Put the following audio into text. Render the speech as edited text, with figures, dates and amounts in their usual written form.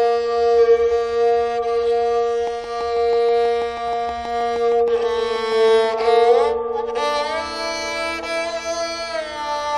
(no speech)